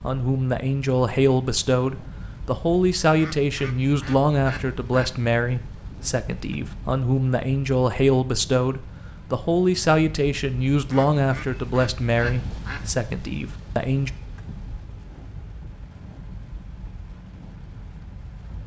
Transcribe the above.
on whom the angel hail bestowed the holy salutation used long after to blessed Mary, second Eve, on whom the angel hail bestowed the holy salutation used long after to blessed Mary, second Eve, the angel